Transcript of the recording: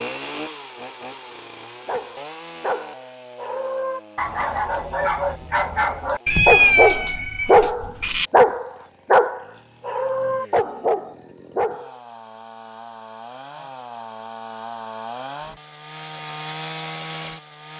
(no speech)